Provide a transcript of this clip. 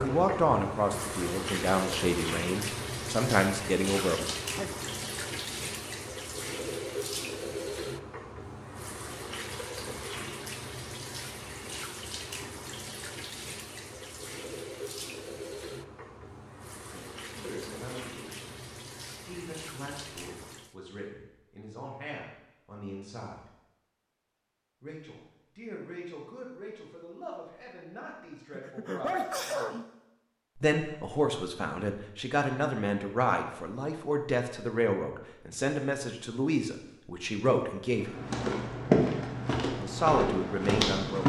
We walked on across the fields and down the shady lane, sometimes getting over was written in his own hand on the inside. Rachel, dear Rachel, good Rachel, for the love of heaven, not these dreadful cries. Then a horse was found, and she got another man to ride for life or death to the railroad and send a message to Louisa, which she wrote and gave him. The solitude remained unbroken.